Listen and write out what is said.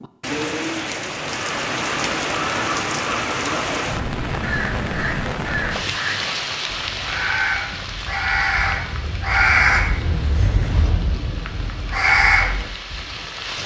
(no speech)